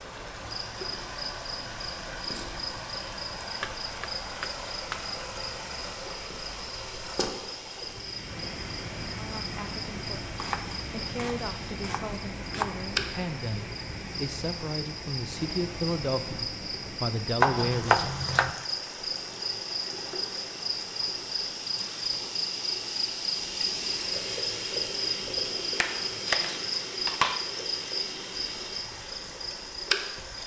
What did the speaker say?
African foot, and carried off to be sold into slavery. Camden is separated from the city of Philadelphia by the Delaware River.